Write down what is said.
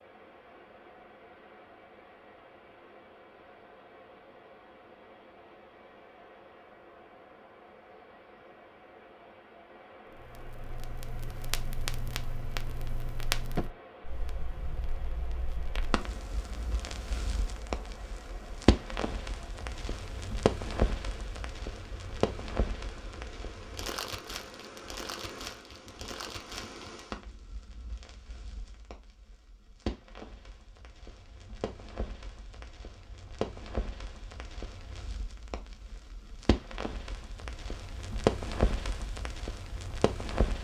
(no speech)